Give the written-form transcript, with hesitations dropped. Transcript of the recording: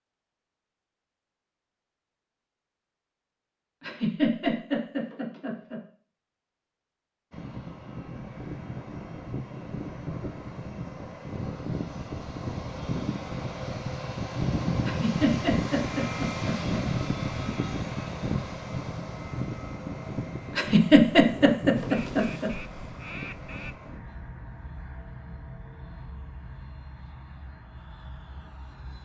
(no speech)